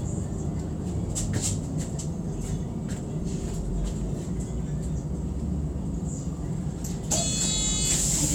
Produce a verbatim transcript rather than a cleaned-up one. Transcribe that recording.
(no speech)